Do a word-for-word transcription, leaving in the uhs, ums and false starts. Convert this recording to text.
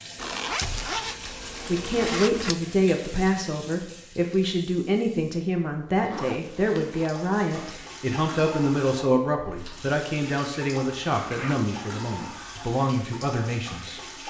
We can't wait till the day of the Passover. If we should do anything to him on that day, there would be a riot. It humped up in the middle so abruptly that I came down sitting with a shock that numbed me for the moment. Belonging to other nations.